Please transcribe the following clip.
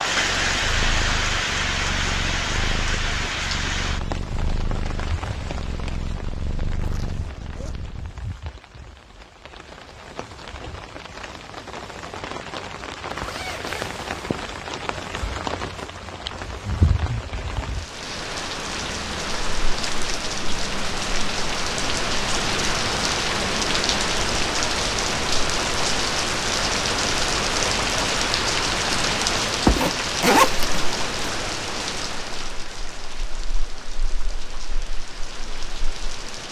(no speech)